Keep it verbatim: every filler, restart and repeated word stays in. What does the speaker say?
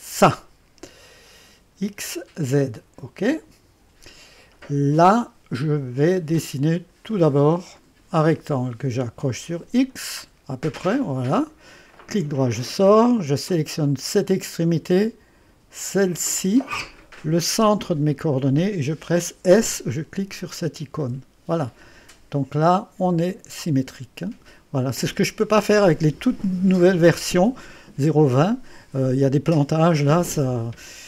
ça. X, Z, ok. Là, je vais dessiner tout d'abord un rectangle que j'accroche sur X, à peu près, voilà. Clic droit, je sors, je sélectionne cette extrémité, celle-ci, le centre de mes coordonnées, et je presse S, je clique sur cette icône. Voilà. Donc là, on est symétrique. Voilà, c'est ce que je ne peux pas faire avec les toutes nouvelles versions zéro vingt. Euh, il y a des plantages là, ça,